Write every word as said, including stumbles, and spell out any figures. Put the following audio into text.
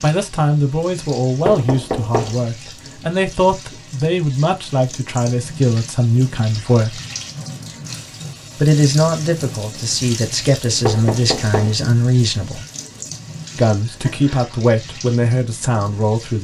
By this time the boys were all well used to hard work, and they thought they would much like to try their skill at some new kind of work. But it is not difficult to see that skepticism of this kind is unreasonable. Guns to keep out the wet when they heard a sound roll through